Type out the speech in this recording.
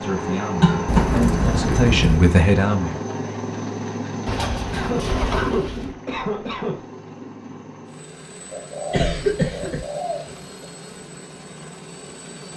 of the army and consultation with the head army.